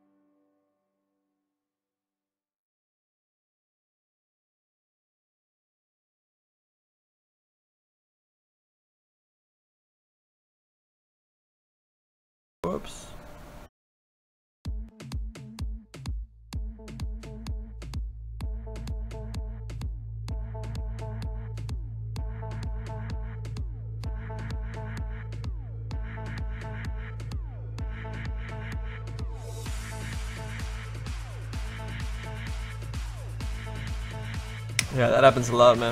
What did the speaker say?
Whoops. Yeah, that happens a lot, man.